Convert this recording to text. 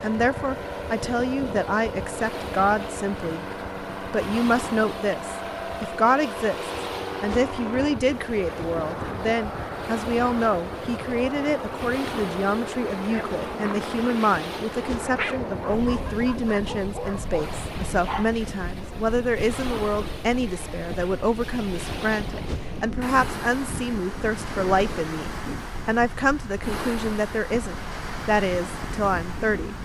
And therefore I tell you that I accept God simply. But you must note this: if God exists, and if he really did create the world, then, as we all know, he created it according to the geometry of Euclid and the human mind, with the conception of only 3 dimensions in space. Myself many times whether there is in the world any despair that would overcome this frantic and perhaps unseemly thirst for life in me. And I've come to the conclusion that there isn't. That is, till I'm 30.